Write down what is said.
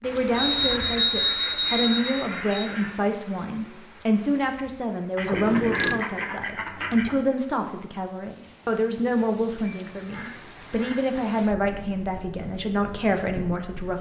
They were downstairs by 6, had a meal of bread and spiced wine, and soon after 7 there was a rumble of carts outside, and 2 of them stopped at the cabaret. Oh, there was no more wolf hunting for me, but even if I had my right hand back again, I should not care for any more such rough